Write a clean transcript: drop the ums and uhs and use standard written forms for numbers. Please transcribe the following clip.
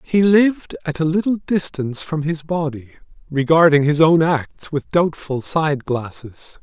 He lived at a little distance from his body, regarding his own acts with doubtful side-glasses.